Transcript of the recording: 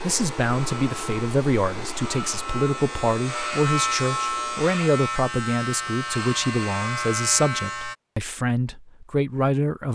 This is bound to be the fate of every artist who takes his political party, or his church, or any other propagandist group to which he belongs as his subject. My friend, great writer of